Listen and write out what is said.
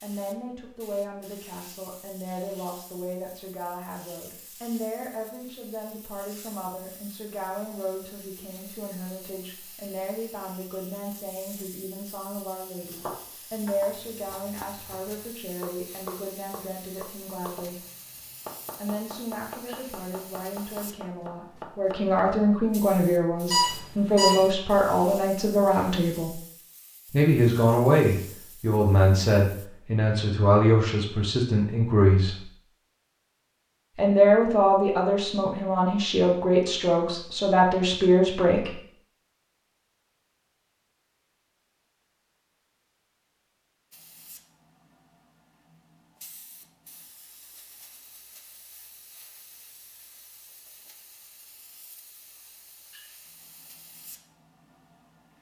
And then they took the way unto the castle, and there they lost the way that Sir Galahad rode. And there every each of them departed from other, and Sir Gawain rode till he came to an hermitage, and there he found a good man saying his evensong of Our Lady. And there Sir Gawain asked hardly for charity, and the good man granted it him gladly. And then soon after they departed, riding toward Camelot, where King Arthur and Queen Guinevere was, and for the most part all the knights of the Round Table. Maybe he has gone away, the old man said, in answer to Alyosha's persistent inquiries. And therewithal the others smote him on his shield great strokes, so that their spears brake.